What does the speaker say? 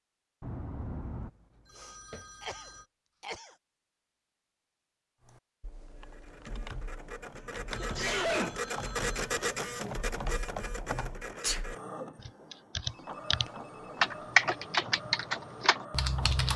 (no speech)